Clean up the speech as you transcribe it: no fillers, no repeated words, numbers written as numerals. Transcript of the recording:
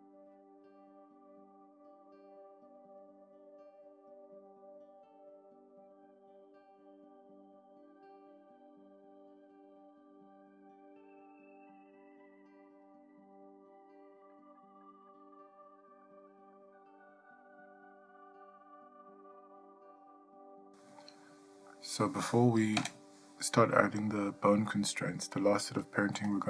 So before we start adding the bone constraints, the last set of parenting we're